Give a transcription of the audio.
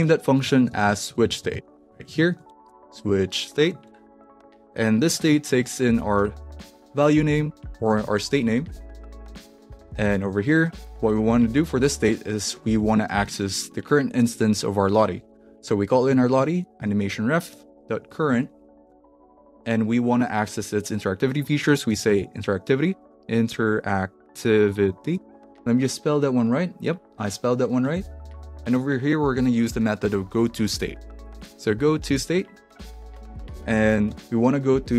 that function as switch state right here, switch state, and this state takes in our value name or our state name. And over here, what we want to do for this state is we want to access the current instance of our Lottie. So we call in our Lottie animationRef.current, and we want to access its interactivity features. We say interactivity. Let me just spell that one right. Yep, I spelled that one right. And over here, we're going to use the method of goToState. So goToState, and we want to go to